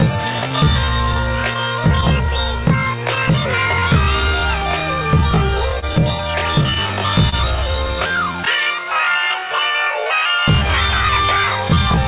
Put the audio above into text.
(no speech)